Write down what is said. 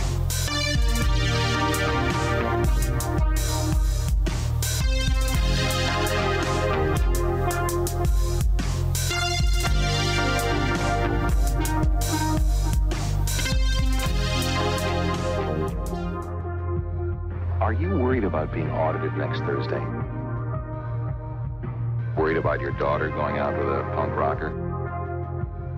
Are you worried about being audited next Thursday? Worried about your daughter going out with a punk rocker?